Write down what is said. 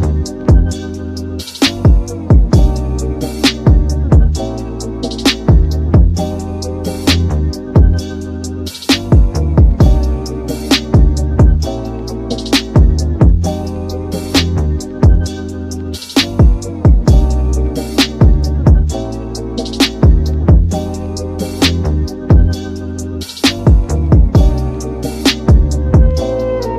(no speech)